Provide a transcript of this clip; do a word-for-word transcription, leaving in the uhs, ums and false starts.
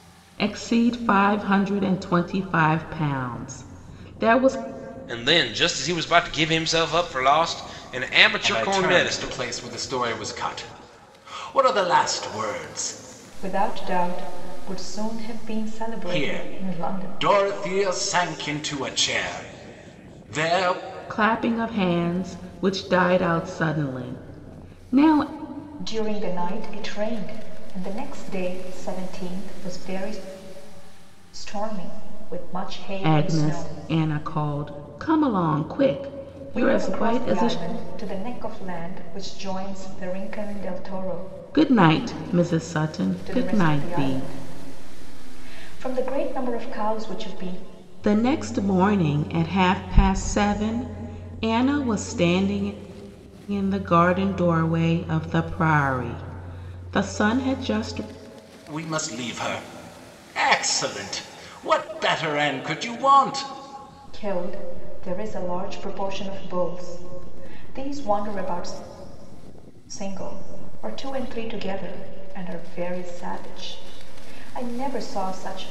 exceed five hundred twenty-five pounds. There was... And then, just as he was about to give himself up for lost, an amateur cornetist... the place where the story was cut. What are the last words? Without doubt, would soon have been celebrated Here, in London. Dorothea sank into a chair. There... Clapping of hands, which died out suddenly. Now... During the night it rained, and the next day, seventeenth, was very stormy, with much hail Agnes, and snow. Anna called, "Come along, quick. You're as white as a... to the neck of land which joins the Rincon del Toro. Good night, Missus Sutton. Good night, Bee. From the great number of cows which have been... The next morning at half past seven, Anna was standing in the garden doorway of the Priory. The sun had just... We must leave her. Excellent! What better end could you want? Killed, there is a large proportion of bulls. These wander about single, or two and three together, and are very savage. I never saw such